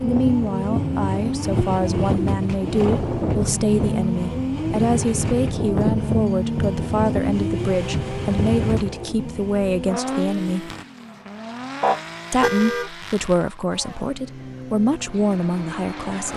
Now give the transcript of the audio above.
In the meanwhile, I, so far as one man may do, will stay the enemy." And as he spake, he ran forward toward the farther end of the bridge, and made ready to keep the way against the enemy. Satin, which were of course imported, were much worn among the higher classes.